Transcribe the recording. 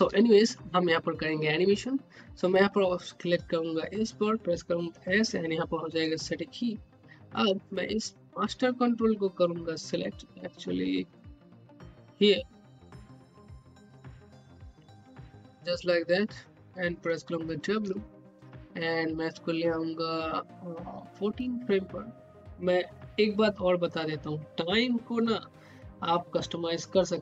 तो एनीवेज हम यहाँ पर करेंगे एनिमेशन। सो मैं यहाँ पर क्लिक करूँगा इस पर, प्रेस करूँगा एस एंड यहाँ पर हो जाएगा सेट की। अब मैं इस मास्टर कंट्रोल को करूँगा select actually here just like that and press करूँगा W एंड मैं इसको ले आऊँगा 14 फ्रेम पर। मैं एक बात और बता देता हूँ, टाइम को ना आप कस्टमाइज कर सकते